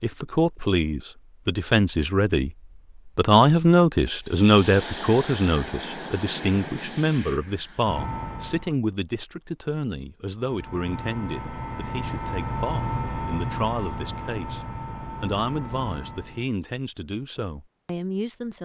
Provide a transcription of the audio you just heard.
If the court please, the defense is ready. But I have noticed, as no doubt the court has noticed, a distinguished member of this bar sitting with the district attorney as though it were intended that he should take part in the trial of this case, and I am advised that he intends to do so. They amuse themselves